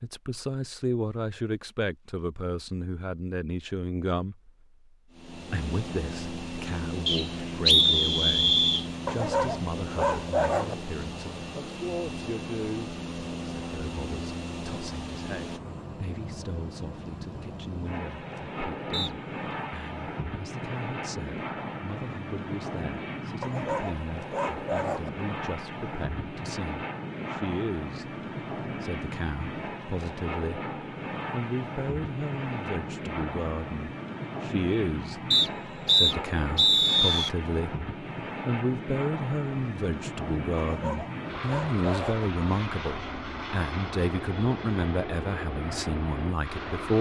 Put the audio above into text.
It's precisely what I should expect of a person who hadn't any chewing gum. And with this, Cal walked bravely away, just as Mother Hubbard made her appearance. Of course you do, said Joe Bobbers, tossing his head. Davy stole softly to the kitchen window and peeked in. And, as the cow had said, Mother Hubbard was there, sitting at the piano, evidently just preparing to sing. She is, said the cow, positively, and we've buried her in the vegetable garden. She is, said the cow, positively, and we've buried her in the vegetable garden. The animal was very remarkable, and Davy could not remember ever having seen one like it before.